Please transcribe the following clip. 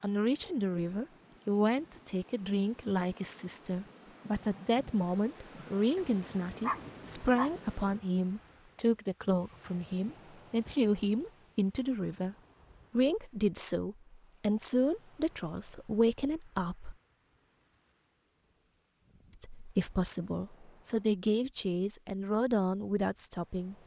On reaching the river, he went to take a drink like his sister, but at that moment, Ring and Snati sprang upon him, took the cloak from him, and threw him into the river. Ring did so, and soon the trolls wakened up, if possible, so they gave chase and rode on without stopping.